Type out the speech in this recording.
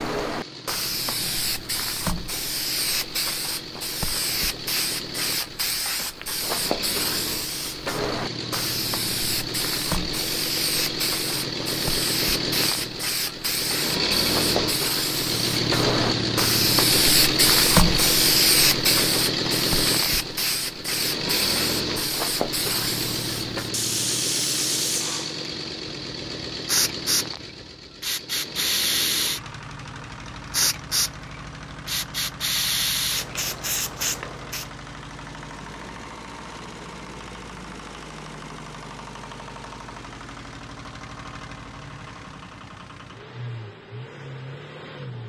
(no speech)